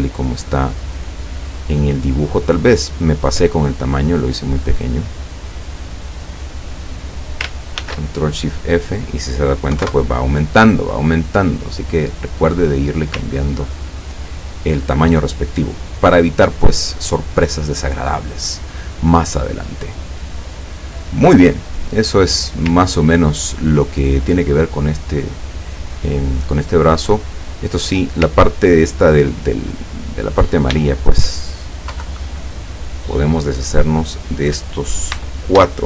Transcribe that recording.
y como está en el dibujo. Tal vez me pasé con el tamaño, lo hice muy pequeño. Control Shift F, y si se da cuenta pues va aumentando, así que recuerde de irle cambiando el tamaño respectivo para evitar pues sorpresas desagradables más adelante. Muy bien, eso es más o menos lo que tiene que ver con este brazo. Esto sí, la parte esta de la parte amarilla, pues podemos deshacernos de estos 4